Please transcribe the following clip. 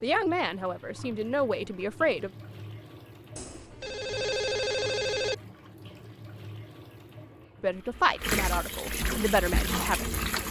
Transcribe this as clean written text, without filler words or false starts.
The young man, however, seemed in no way to be afraid of... Better to fight in that article, the better man should have it.